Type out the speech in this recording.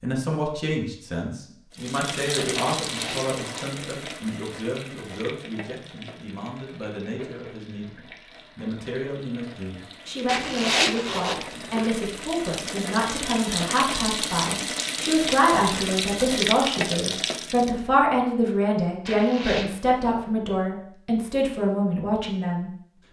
In a somewhat changed sense, we might say that the art of the scholar is concept and observed, rejected, demanded by the nature of his need, the material he must do. She went to the next call, and Mrs. Fulbrook was not to come until 5:30. She was glad afterwards that this was all she did, for at the far end of the veranda, Daniel Burton stepped out from a door and stood for a moment watching them.